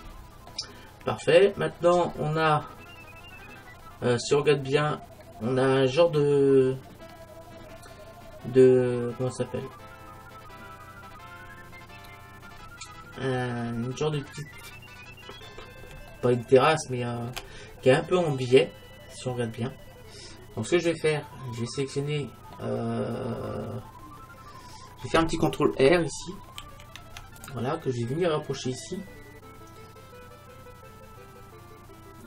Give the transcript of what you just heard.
Parfait. Maintenant, on a, si on regarde bien, on a un genre de comment ça s'appelle, un genre de petite, pas une terrasse, mais qui est un peu en biais, si on regarde bien. Donc ce que je vais faire, je vais sélectionner, je vais faire un petit contrôle R ici, voilà, que je vais venir rapprocher ici.